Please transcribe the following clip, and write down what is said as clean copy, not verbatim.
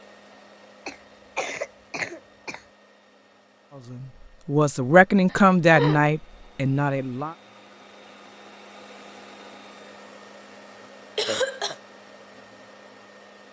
Was the reckoning come that night, and not a lot?